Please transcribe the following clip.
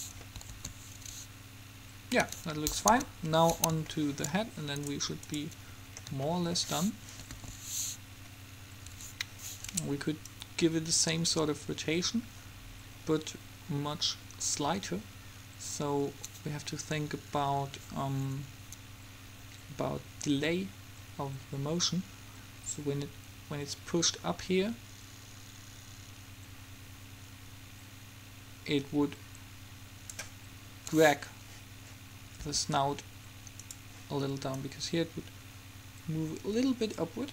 Yeah, that looks fine. Now onto the head, and then we should be more or less done. We could give it the same sort of rotation, but much slighter. So we have to think about delay of the motion. So when it's pushed up here, it would drag the snout a little down, because here it would move a little bit upward.